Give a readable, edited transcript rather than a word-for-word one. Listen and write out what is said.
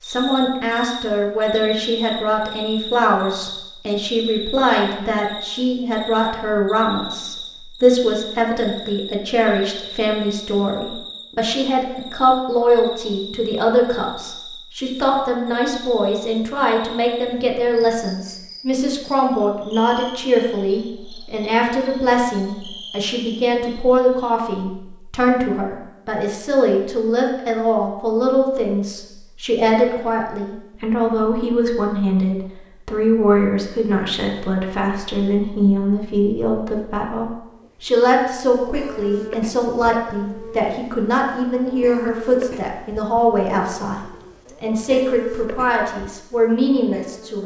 Some one asked her whether she had brought any flowers, and she replied that she had brought her ramas. This was evidently a cherished family story. But she had a cub loyalty to the other cubs. She thought them nice boys and tried to make them get their lessons. Mrs. Kronborg nodded cheerfully, and after the blessing, as she began to pour the coffee, turned to her. "But it's silly to live at all for little things," she added quietly. And although he was one-handed, 3 warriors could not shed blood faster than he on the field of battle. She left so quickly and so lightly that he could not even hear her footstep in the hallway outside, and sacred proprieties were meaningless to her.